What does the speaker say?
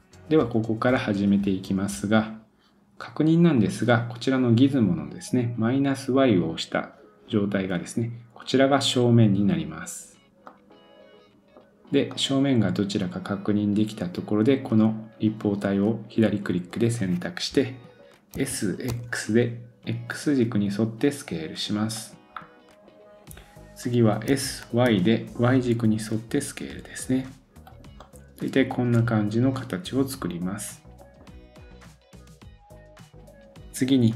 ではここから始めていきますが、確認なんですが、こちらのギズモのですね、-Y を押した状態がですね、こちらが正面になります。で、正面がどちらか確認できたところで、この立方体を左クリックで選択して、SX で X 軸に沿ってスケールします。次は SY で Y 軸に沿ってスケールですね。大体こんな感じの形を作ります。次に